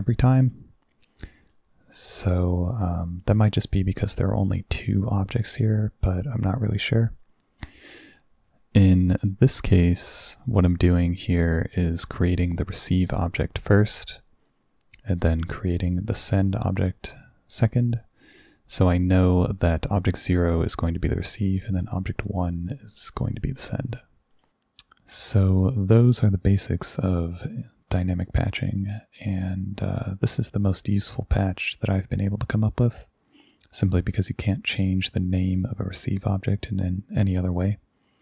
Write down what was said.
every time. So that might just be because there are only 2 objects here, but I'm not really sure. In this case, what I'm doing here is creating the receive object first, and then creating the send object second. So I know that object 0 is going to be the receive, and then object 1 is going to be the send. So those are the basics of dynamic patching, and this is the most useful patch that I've been able to come up with, simply because you can't change the name of a receive object in any other way.